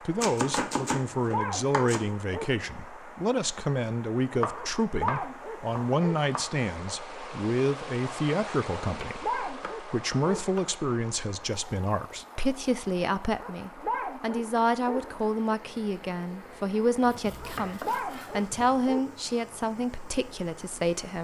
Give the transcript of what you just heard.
To those looking for an exhilarating vacation, let us commend a week of trooping on one-night stands with a theatrical company, which mirthful experience has just been ours. Piteously up at me, and desired I would call the Marquis again, for he was not yet come, and tell him she had something particular to say to him.